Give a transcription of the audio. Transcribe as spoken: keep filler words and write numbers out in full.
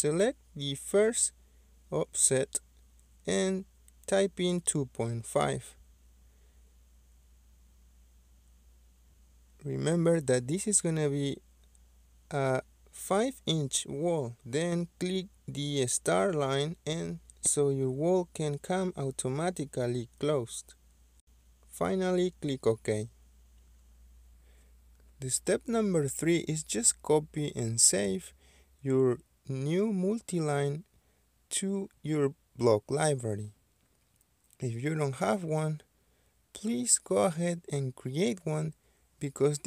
select the first offset and type in two point five. Remember that this is going to be a five inch wall. Then click the star line and so your wall can come automatically closed. Finally, click OK. The step number three is just copy and save your new multi-line to your block library. If you don't have one, please go ahead and create one, because